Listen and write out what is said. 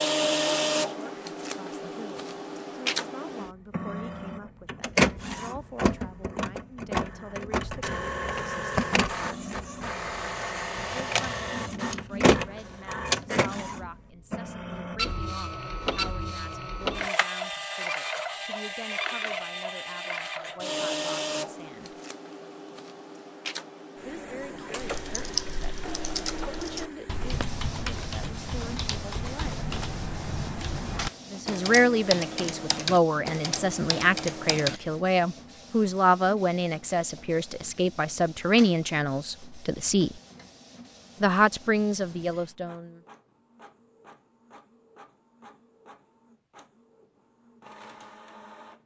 Bucket across the hills, so it was not long before he came up with them, and all four traveled night and day till they reached the cave of their sister Princess. Old Bucket could see a bright red mass of solid rock incessantly breaking off from the towering mass and rolling down to the foot of it, to be again covered by another avalanche of white hot rocks and sand. "It is very curious, certainly," said he. "But which end is that was the worst and most reliable?" This has rarely been the case with the lower and incessantly active crater of Kilauea, whose lava, when in excess, appears to escape by subterranean channels to the sea. The hot springs of the Yellowstone